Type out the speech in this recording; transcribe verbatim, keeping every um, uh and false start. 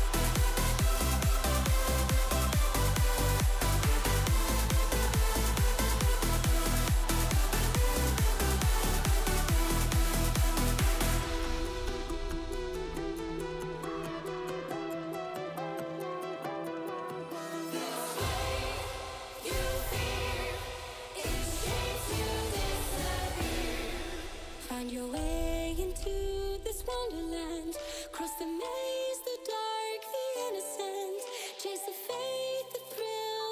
Find your way into this wonderland. Cross the maze, the dark, the innocent. Chase the faith, the thrill.